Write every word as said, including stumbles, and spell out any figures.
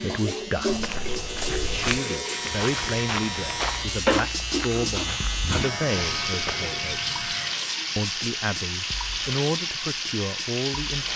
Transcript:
It was dusk. She was very plainly dressed, with a black straw bonnet and a veil over her face. Maudesley Abbey, in order to procure all the